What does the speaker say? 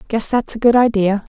Guess that's a good idea.